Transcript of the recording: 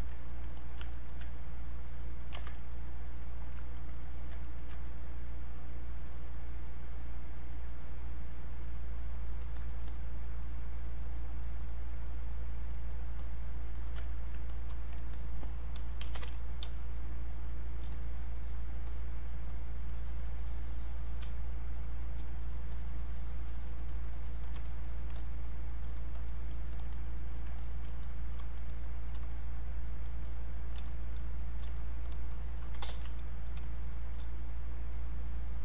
(no speech)